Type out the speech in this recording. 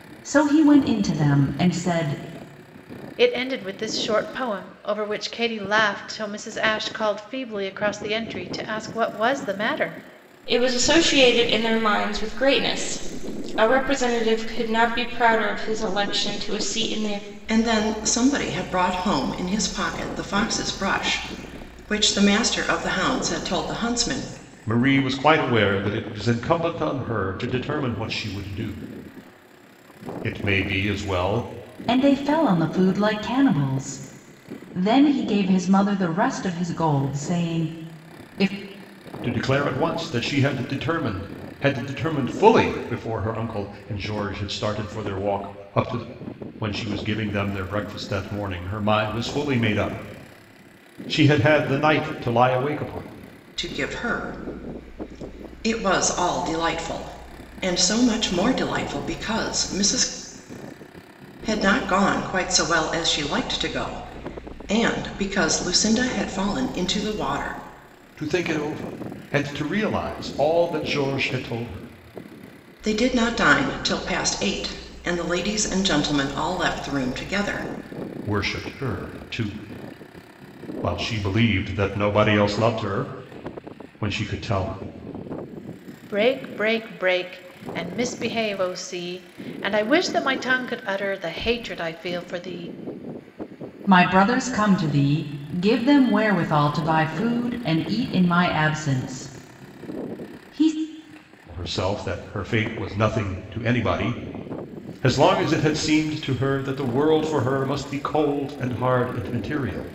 So he went into them and said, It ended with this short poem, over which Katy laughed till Mrs. Ashe called feebly across the entry to ask what was the matter. It was associated in their minds with greatness. A representative could not be prouder of his election to a seat in the... And then somebody had brought home in his pocket the fox's brush, which the master of the hounds had told the huntsman. Marie was quite aware that it was incumbent on her to determine what she would do. It may be as well. And they fell on the food like cannibals. Then he gave his mother the rest of his gold, saying, to declare at once that she had determined fully before her uncle and George had started for their walk up to when she was giving them their breakfast that morning. Her mind was fully made up. She had had the night to lie awake upon. To give her. It was all delightful, and so much more delightful because Mrs. had not gone quite so well as she liked to go, and because Lucinda had fallen into the water. To think it over, and to realize all that George had told her. They did not dine till past 8, and the ladies and gentlemen all left the room together. Worshipped her, too. While she believed that nobody else loved her, when she could tell them. Break, break, break, and misbehave, O sea, and I wish that my tongue could utter the hatred I feel for thee. My brothers come to thee, give them wherewithal to buy food and eat in my absence. He herself that her fate was nothing to anybody, as long as it had seemed to her that the world for her must be cold and hard and material.